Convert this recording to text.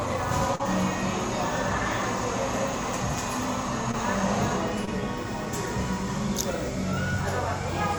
(no speech)